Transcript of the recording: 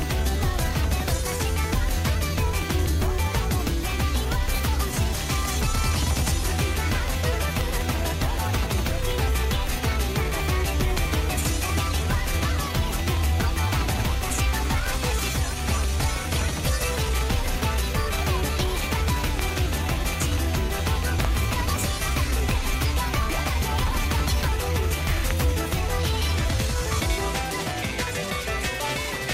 (no speech)